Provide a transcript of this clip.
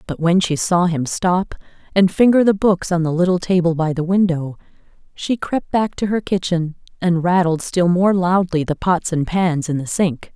But when she saw him stop and finger the books on the little table by the window, she crept back to her kitchen and rattled still more loudly the pots and pans in the sink.